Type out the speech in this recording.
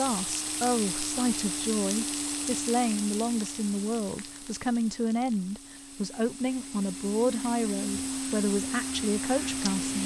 last, oh, sight of joy! This lane, the longest in the world, was coming to an end, was opening on a broad high road where there was actually a coach passing.